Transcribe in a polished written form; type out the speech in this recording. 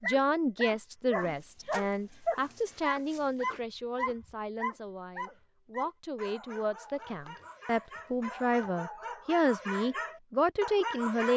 John guessed the rest and, after standing on the threshold in silence a while, walked away towards the camp. Except, Hoop Driver, here's me. Got to take inhalation.